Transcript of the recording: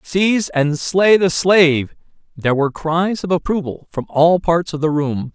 Seize and slay the slave!" There were cries of approval from all parts of the room.